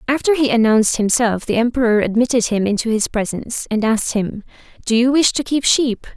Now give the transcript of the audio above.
After he announced himself, the emperor admitted him into his presence and asked him, "Do you wish to keep sheep?"